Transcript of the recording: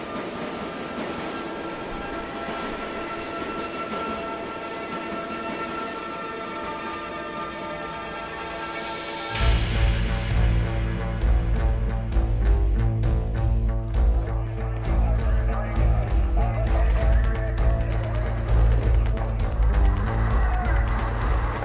(no speech)